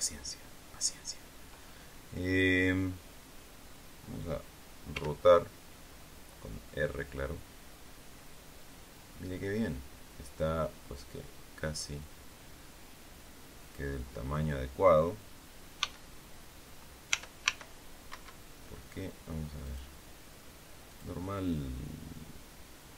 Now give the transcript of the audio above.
Paciencia. Vamos a rotar con R, claro. Mire qué bien. Está pues que casi que del tamaño adecuado. Porque, vamos a ver. Normal.